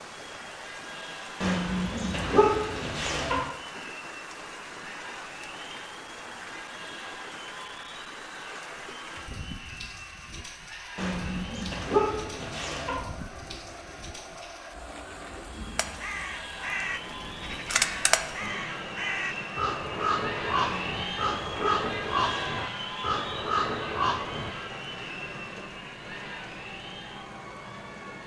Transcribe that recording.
(no speech)